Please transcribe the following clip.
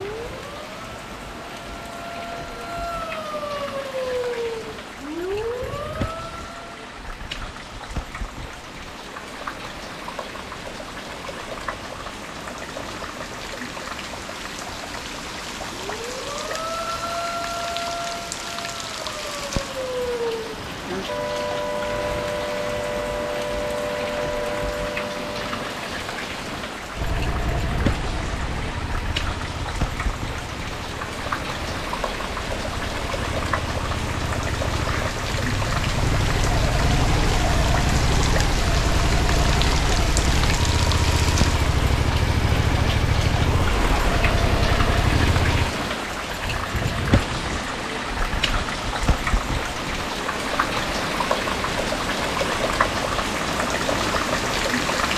(no speech)